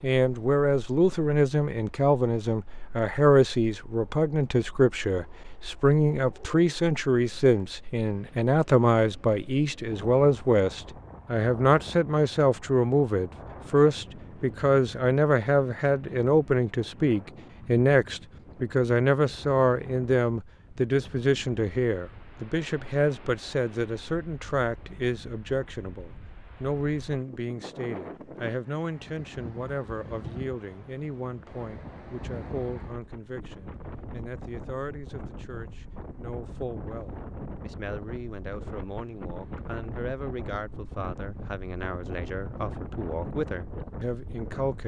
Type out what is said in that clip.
And whereas Lutheranism and Calvinism are heresies repugnant to Scripture, springing up 3 centuries since and anathematized by East as well as West, I have not set myself to remove it, first because I never have had an opening to speak, and next because I never saw in them the disposition to hear. The bishop has but said that a certain tract is objectionable, no reason being stated. I have no intention whatever of yielding any one point which I hold on conviction, and that the authorities of the Church know full well. Miss Melbury went out for a morning walk, and her ever regardful father, having an hour's leisure, offered to walk with her. I have inculcated